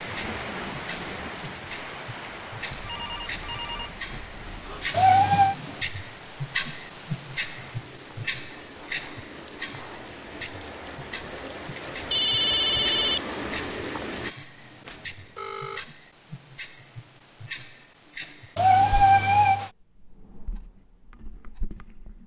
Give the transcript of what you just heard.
(no speech)